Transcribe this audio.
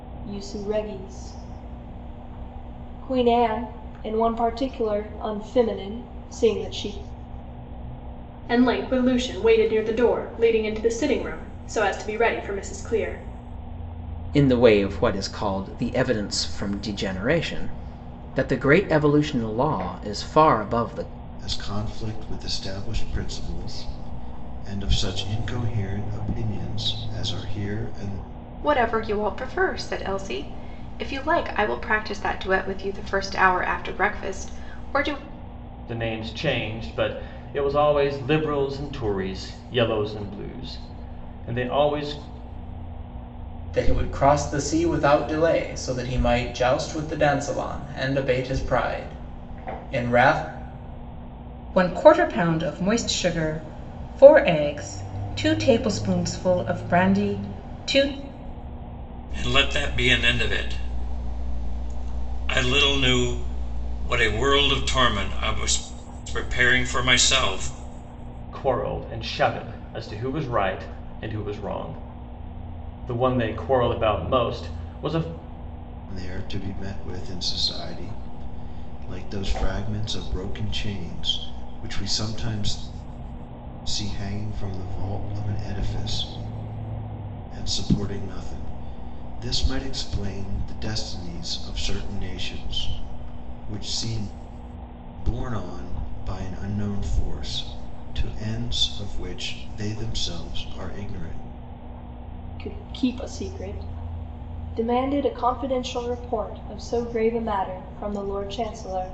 Ius regis. Queen Anne, in one particular, unfeminine, seeing that she and Link with Lucian waited near the door leading into the sitting room, so as to be ready for Mrs. Clear. In the way of what is called the evidence from degeneration, that the great evolutional law is far above the as conflict with established principles, and of such incoherent opinions as are here and whatever you all prefer, said Elsie. If you like, I will practice that duet with you the first hour after breakfast, or do... The names changed, but it was always Liberals and Tories, Yellows and Blues, and they always... That he would cross the sea without delay, so that he might joust with the Dansellon, and abate his pride. In wrath... 1/4 pound of moist sugar, 4 eggs, 2 tablespoonsful of brandy, 2... And let that be an end of it. I little knew what a world of torment I was preparing for myself. Quarreled and shouted as to who was right and who was wrong. The one they quarreled about most was a... They are to be met with in society, like those fragments of broken chains which we sometimes see hanging from the vault of an edifice and supporting nothing. This might explain the destinies of certain nations, which seem borne on by an unknown force, to ends of which they themselves are ignorant. Could keep a secret, demanded a confidential report of so grave a matter from the Lord Chancellor.